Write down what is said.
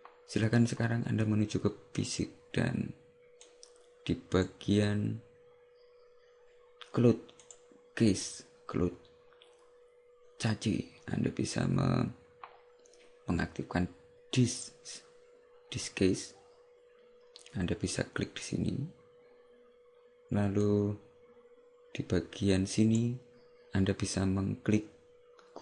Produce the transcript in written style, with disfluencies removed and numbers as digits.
Silakan sekarang Anda menuju ke fisik dan di bagian cloud case, cloud cache, Anda bisa mengaktifkan disk case. Anda bisa klik di sini. Lalu di bagian sini Anda bisa mengklik